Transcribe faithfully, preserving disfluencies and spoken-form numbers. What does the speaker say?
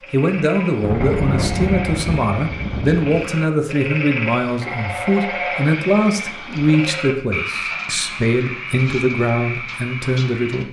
He went down the Volga on a steamer to Samara, then walked another three hundred miles on foot and at last reached the place, sped into the ground and turned a little